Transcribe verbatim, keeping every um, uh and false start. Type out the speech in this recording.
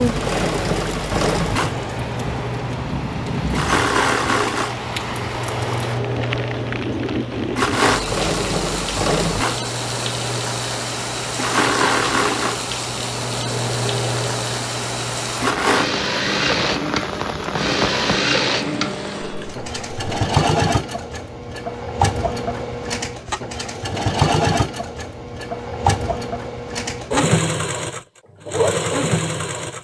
(no speech)